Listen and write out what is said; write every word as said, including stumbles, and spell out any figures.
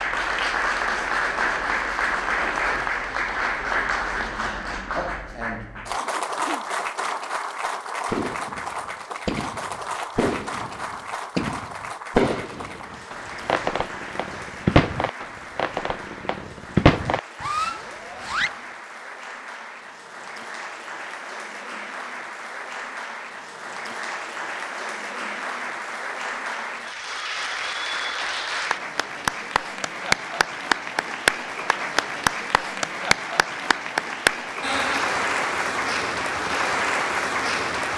(no speech)